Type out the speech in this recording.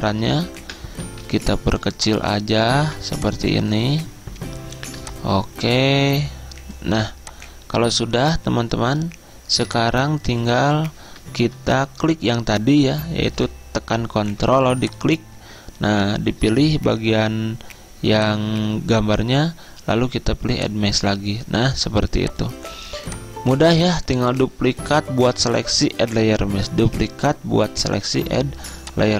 ukurannya kita perkecil aja seperti ini. Oke. Nah, kalau sudah teman-teman, sekarang tinggal kita klik yang tadi ya, yaitu tekan kontrol lalu diklik. Nah, dipilih bagian yang gambarnya, lalu kita pilih add mesh lagi. Nah, seperti itu. Mudah ya, tinggal duplikat buat seleksi add layer mesh, duplikat buat seleksi add layer